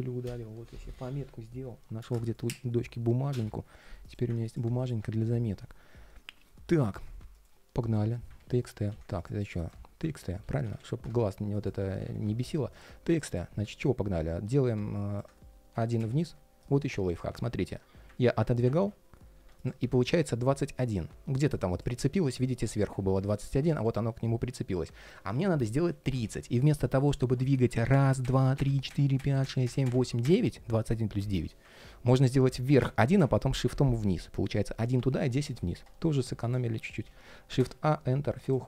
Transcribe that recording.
Или удалил. Вот я себе пометку сделал. Нашел где-то у дочки бумаженьку. Теперь у меня есть бумаженька для заметок. Так, погнали. TXT. Так, это что? TXT, правильно? Чтобы глаз вот это не бесило. TXT. Значит, чего погнали? Делаем один вниз. Вот еще лайфхак. Смотрите. Я отодвигал. И получается 21. Где-то там вот прицепилось, видите, сверху было 21, а вот оно к нему прицепилось. А мне надо сделать 30. И вместо того, чтобы двигать 1, 2, 3, 4, 5, 6, 7, 8, 9, 21 плюс 9, можно сделать вверх 1, а потом шифтом вниз. Получается 1 туда и 10 вниз. Тоже сэкономили чуть-чуть. Shift-A, Enter, fill